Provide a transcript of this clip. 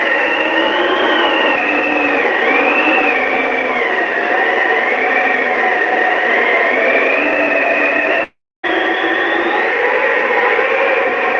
(no speech)